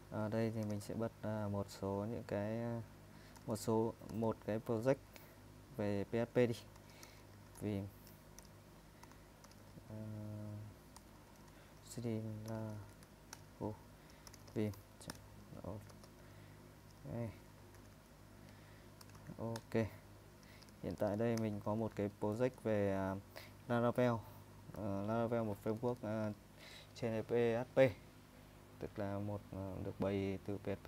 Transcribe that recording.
Ở đây thì mình sẽ bật một cái project về PHP đi, vì ok. Hiện tại đây mình có một cái project về Laravel. Laravel một framework trên PHP, tức là được bày từ PHP